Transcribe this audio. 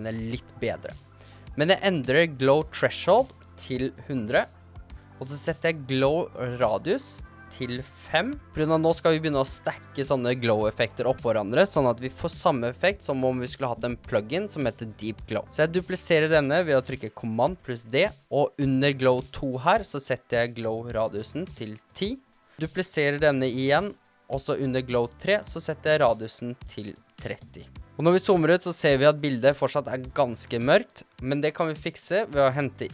Den er litt bedre. Men jeg endrer glow threshold til 100, og så setter jeg glow radius til 5. For nå skal vi begynne å stacke sånne glow-effekter opp hverandre, sånn at vi får samme effekt som om vi skulle hatt en plugin som heter Deep Glow. Så jeg dupliserer denne ved å trykke Command pluss D, og under glow 2 her så setter jeg glow-radiusen til 10. Dupliserer denne igjen, og så under glow 3 så setter jeg radiusen til 30. Og når vi zoomer ut så ser vi at bildet fortsatt er ganske mørkt, men det kan vi fikse ved å hente